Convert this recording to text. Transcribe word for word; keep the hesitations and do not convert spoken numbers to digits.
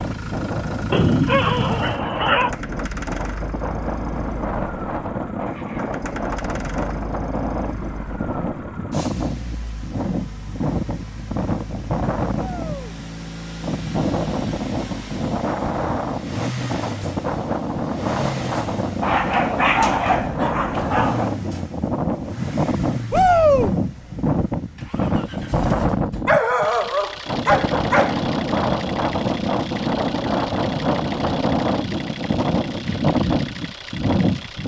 (no speech)